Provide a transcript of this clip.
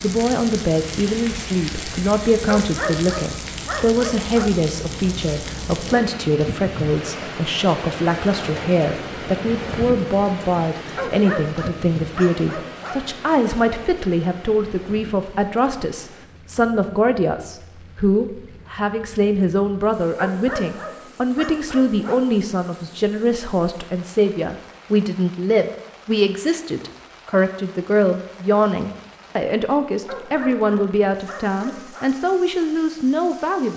The boy on the bed, even in sleep, could not be accounted good-looking. There was a heaviness of feature, a plentitude of freckles, a shock of lacklustre hair, that made poor Bob Bard anything but a thing of beauty. Such eyes might fitly have told the grief of Adrastus, son of Gordias, who, having slain his own brother, unwitting slew the only son of his generous host and saviour. "We didn't live, we existed," corrected the girl, yawning. "And August, everyone will be out of town, and so we shall lose no valuable